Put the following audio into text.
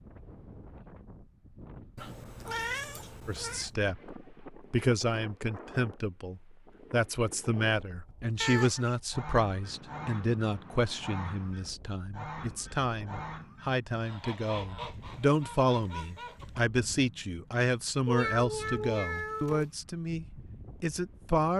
First step. Because I am contemptible. That's what's the matter. And she was not surprised and did not question him this time. It's time. High time to go. Don't follow me. I beseech you. I have somewhere else to go. Words to me. Is it far?